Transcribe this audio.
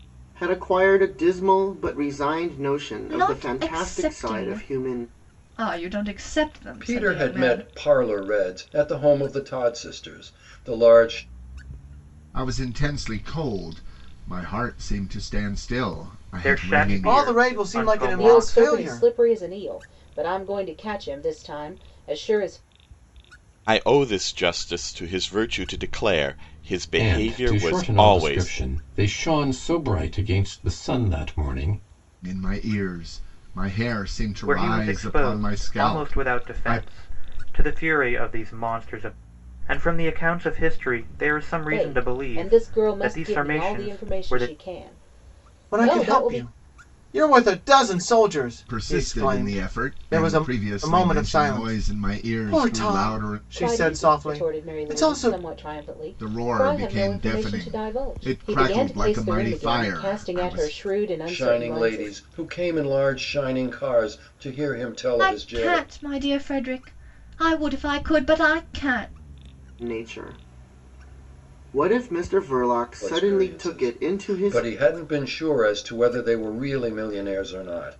had acquired a dismal but resigned notion of the fantastic side of human... Ah, you don't accept them. Peter had met Parlor Reds at the home of the Todd sisters, the large... I was intensely cold. My heart seemed to stand still. All the raid will seem like an immense failure. Slippery as an eel, but I'm going to catch him this time, as sure as... I owe this justice to his virtue to declare his behavior was always... They shone so bright against the sun that morning. In my ears, my hair seemed to rise upon my scalp. Almost without defense, to the fury of these monsters of... And from the accounts of history, there is some reason to believe that these formations were the... But I can help you. You're worth a dozen soldiers. Persisted in the effort. There was a moment of silence. Noise in my ears grew louder. She said softly. It's also the roar became deafening. It crackled like a mighty fire. Casting at her shrewd and shining ladies who came in large shining cars to hear him tell of his jail. I can't, my dear Frederick. I would if I could, but I can't. Nature. What if Mr. Verloc suddenly took it into his... But he hadn't been sure as to whether they were really millionaires or not.